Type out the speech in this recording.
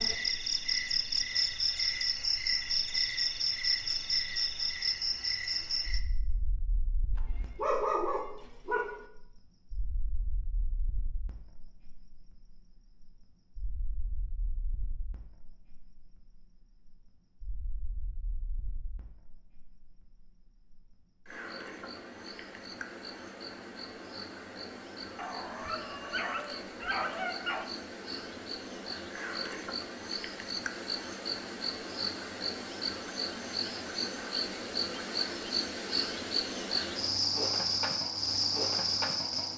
(no speech)